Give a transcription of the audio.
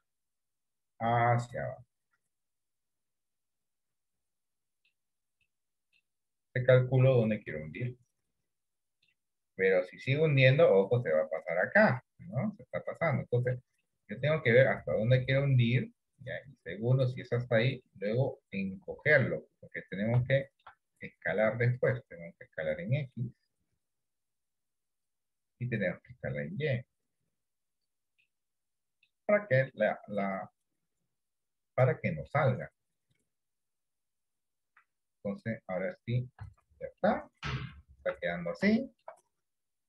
Ya va. Te calculo dónde quiero hundir. Pero si sigo hundiendo, ojo, se va a pasar acá, ¿no? Se está pasando. Entonces, yo tengo que ver hasta dónde quiero hundir. Ya, y segundo, si es hasta ahí, luego encogerlo. Porque tenemos que escalar después. Tenemos que escalar en X. Y tenemos que escalar en Y. Para que, para que nos salga. Entonces, ahora sí, ya está. Está quedando así.